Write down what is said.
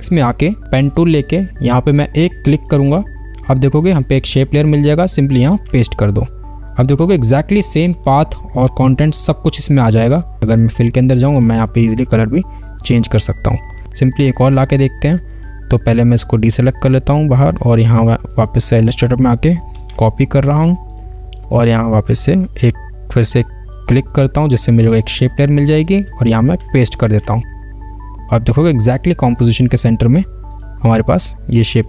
इसमें आके pen tool लेके यहाँ पे मैं एक क्लिक करूँगा। अब देखोगे हम पे एक शेप लेयर मिल जाएगा, सिंपली यहाँ पेस्ट कर दो। अब देखोगे एग्जैक्टली सेम पाथ और कंटेंट सब कुछ इसमें आ जाएगा। अगर मैं फिल के अंदर जाऊँगा मैं यहाँ पे इजीली कलर भी चेंज कर सकता हूँ। सिंपली एक और ला के देखते हैं। तो पहले मैं इसको डीसेलेक्ट कर लेता हूँ बाहर और यहाँ वापस से इलस्ट्रेटर में आके कॉपी कर रहा हूँ और यहाँ वापस से एक फिर से क्लिक करता हूँ जिससे मेरे को एक शेप लेयर मिल जाएगी और यहाँ मैं पेस्ट कर देता हूँ। अब देखोगे एग्जैक्टली कॉम्पोजिशन के सेंटर में हमारे पास ये शेप